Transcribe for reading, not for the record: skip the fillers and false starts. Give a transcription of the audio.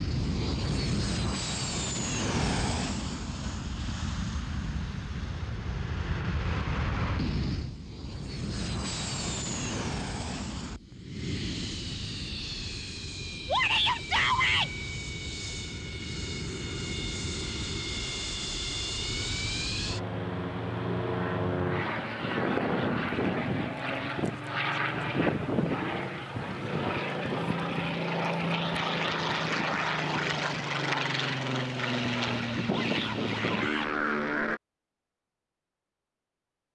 (no speech)